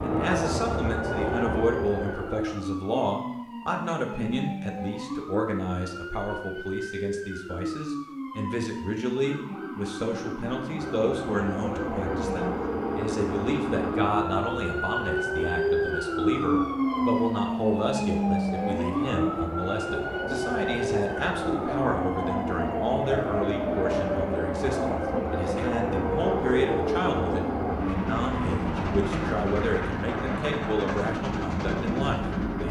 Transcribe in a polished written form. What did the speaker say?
As a supplement to the unavoidable imperfections of law, ought not opinion, at least, to organize a powerful police against these vices, and visit rigidly with social penalties those who are known to practice them? It is a belief that God not only abominates the act of the misbeliever, but will not hold us guiltless if we leave him unmolested. Society has had absolute power over them during all their early portion of their existence. It has had the whole period of childhood and non-age in which to try whether it can make them capable of rational conduct in life.